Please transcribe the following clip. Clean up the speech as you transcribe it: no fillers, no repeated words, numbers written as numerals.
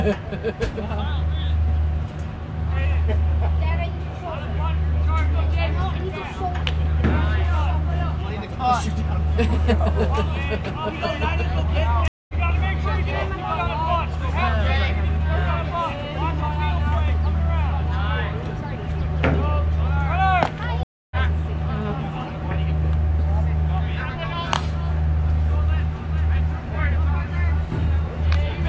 (no speech)